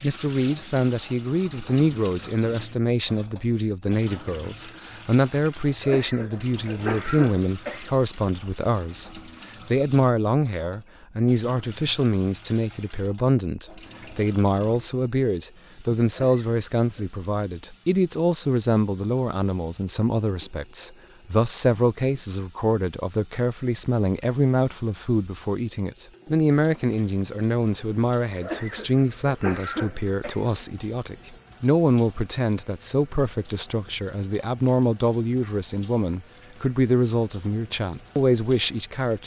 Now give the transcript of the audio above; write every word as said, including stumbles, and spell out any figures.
Mister Reed found that he agreed with the Negroes in their estimation of the beauty of the native girls, and that their appreciation of the beauty of European women corresponded with ours. They admire long hair, and use artificial means to make it appear abundant. They admire also a beard, though themselves very scantily provided. Idiots also resemble the lower animals in some other respects. Thus several cases are recorded of their carefully smelling every mouthful of food before eating it. Many American Indians are known to admire a head so extremely flattened as to appear to us idiotic. No one will pretend that so perfect a structure as the abnormal double uterus in woman could be the result of mere chance. I always wish each character